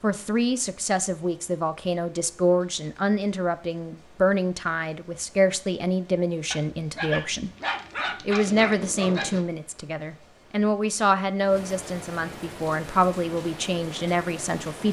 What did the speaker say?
For 3 successive weeks, the volcano disgorged an uninterrupted burning tide with scarcely any diminution into the ocean. It was never the same 2 minutes together, and what we saw had no existence a month before and probably will be changed in every central feature